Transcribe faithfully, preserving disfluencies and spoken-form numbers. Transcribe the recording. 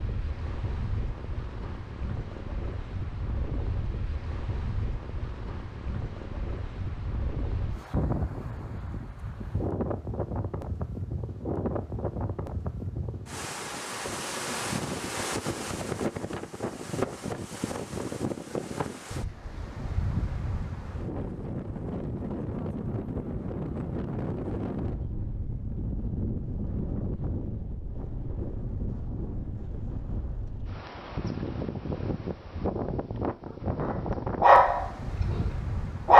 Wow.